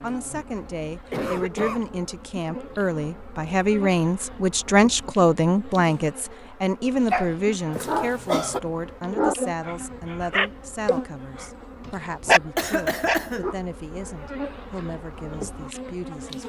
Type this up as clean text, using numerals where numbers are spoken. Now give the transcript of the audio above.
On the second day, they were driven into camp early by heavy rains, which drenched clothing, blankets, and even the provisions carefully stored under the saddles and leather saddle covers. Perhaps he'll be killed, but then if he isn't, he'll never give us these beauties as